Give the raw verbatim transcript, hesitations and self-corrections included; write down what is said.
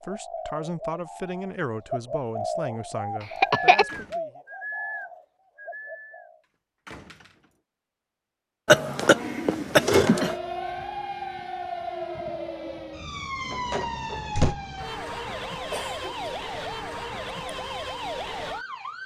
First, Tarzan thought of fitting an arrow to his bow and slaying Usanga, but as quickly he...